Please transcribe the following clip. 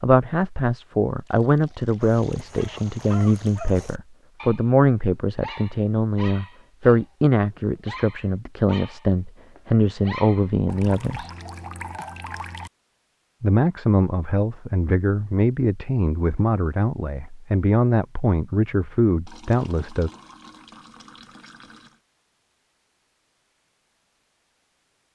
About 4:30, I went up to the railway station to get an evening paper, for the morning papers had contained only a very inaccurate description of the killing of Stent, Henderson, Ogilvy, and the others. The maximum of health and vigor may be attained with moderate outlay, and beyond that point richer food doubtless does